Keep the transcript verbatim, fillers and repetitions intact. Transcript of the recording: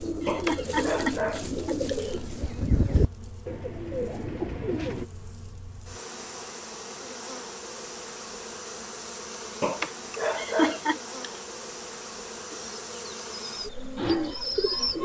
(no speech)